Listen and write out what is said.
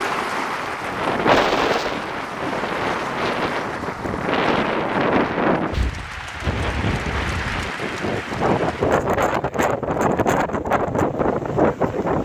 (no speech)